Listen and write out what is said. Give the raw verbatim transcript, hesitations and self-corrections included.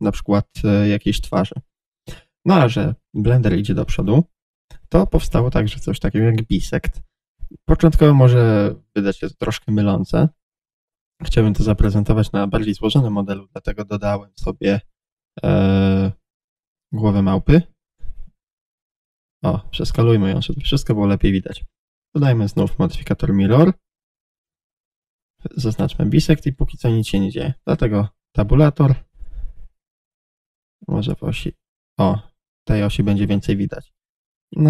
na przykład jakiejś twarzy. No a że Blender idzie do przodu, to powstało także coś takiego jak Bisect. Początkowo może wydać się to troszkę mylące. Chciałbym to zaprezentować na bardziej złożonym modelu, dlatego dodałem sobie e, głowę małpy. O, przeskalujmy ją, żeby wszystko było lepiej widać. Dodajmy znów modyfikator Mirror. Zaznaczmy Bisect i póki co nic się nie dzieje. Dlatego tabulator. Może w osi... O, tej osi będzie więcej widać. No